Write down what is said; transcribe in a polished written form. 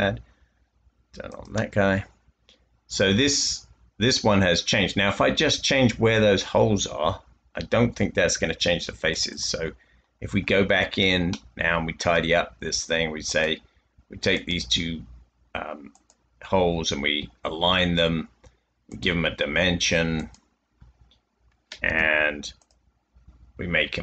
Done on that guy. So this one has changed. Now, if I just change where those holes are, I don't think that's going to change the faces. So if we go back in now and we tidy up this thing, we say we take these two holes and we align them, we give them a dimension, and we make them